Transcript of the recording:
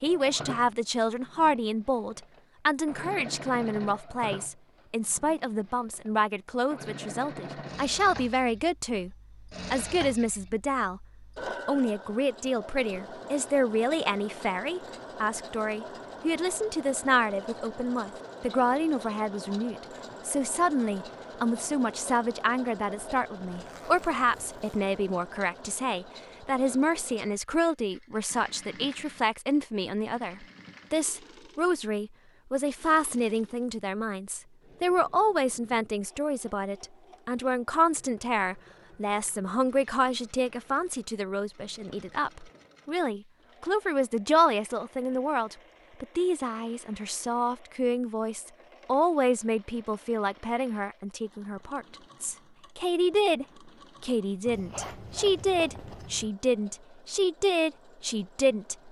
He wished to have the children hardy and bold, and encouraged climbing in rough plays, in spite of the bumps and ragged clothes which resulted. I shall be very good too, as good as Mrs. Bedell, only a great deal prettier. Is there really any fairy? Asked Dorry, who had listened to this narrative with open mouth. The growling overhead was renewed, so suddenly and with so much savage anger that it startled me. Or perhaps it may be more correct to say that his mercy and his cruelty were such that each reflects infamy on the other. This rosary was a fascinating thing to their minds. They were always inventing stories about it, and were in constant terror lest some hungry cow should take a fancy to the rosebush and eat it up. Really, Clover was the jolliest little thing in the world, but these eyes and her soft, cooing voice always made people feel like petting her and taking her part. Katy did. Katy didn't. She did. She didn't. She did. She didn't.